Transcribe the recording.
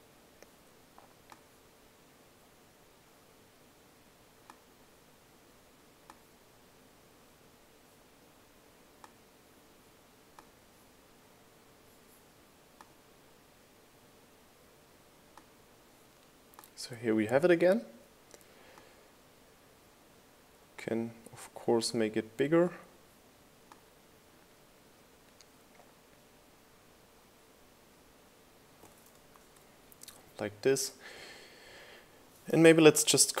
So here we have it again. Can of course make it bigger. Like this. And maybe let's just